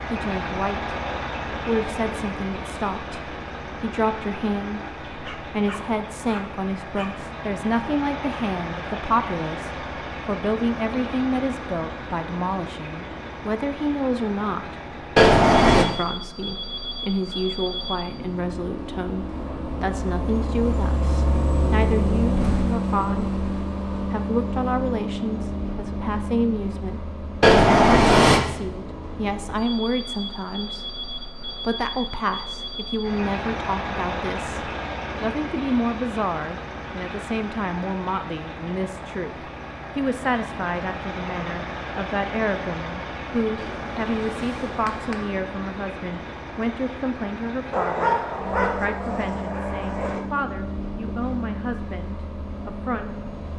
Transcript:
He turned white, would have said something but stopped. He dropped her hand, and his head sank on his breast. There's nothing like the hand of the populace for building everything that is built by demolishing. Whether he knows or not, said Vronsky, in his usual quiet and resolute tone, that's nothing to do with us. Neither you nor I have looked on our relations as a passing amusement. Yes, I am worried sometimes, but that will pass if you will never talk about this. Nothing could be more bizarre, and at the same time more motley than this truth. He was satisfied after the manner of that Arab woman, who, having received a box a year from her husband, went to complain to her father, and cried for vengeance, saying, "Father, you owe my husband a front